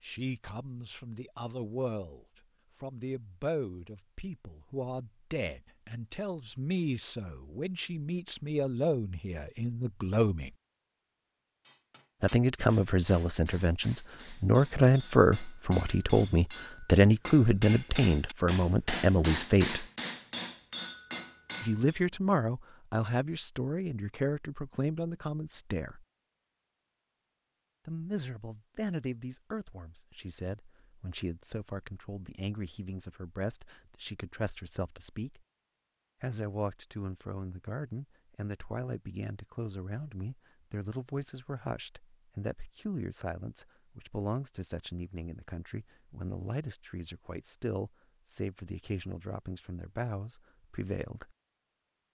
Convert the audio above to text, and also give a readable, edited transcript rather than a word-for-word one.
She comes from the other world, from the abode of people who are dead, and tells me so when she meets me alone here in the gloaming." Nothing had come of her zealous interventions, nor could I infer, from what he told me, that any clue had been obtained for a moment to Emily's fate. "If you live here tomorrow, I'll have your story and your character proclaimed on the common stair." "The miserable vanity of these earthworms!" she said, when she had so far controlled the angry heavings of her breast that she could trust herself to speak. "As I walked to and fro in the garden, and the twilight began to close around me, their little voices were hushed, and that peculiar silence which belongs to such an evening in the country, when the lightest trees are quite still, save for the occasional droppings from their boughs, prevailed.